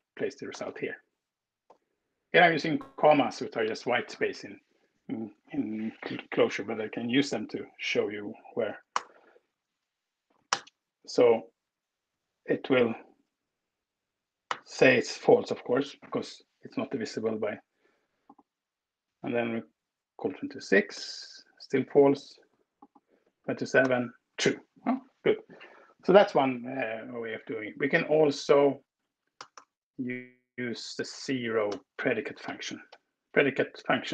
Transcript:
place the result here. Here I'm using commas, which are just white space in Clojure, but I can use them to show you where. So it will say it's false, of course, because it's not divisible by. And then we call 26, still false. 27, true. Oh, good. So that's one way of doing it. We can also use the zero predicate function. Predicate function